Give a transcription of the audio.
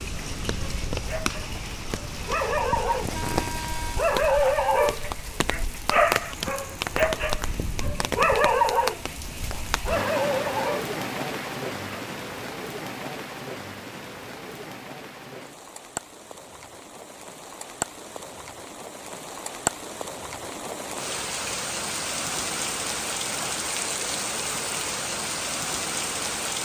(no speech)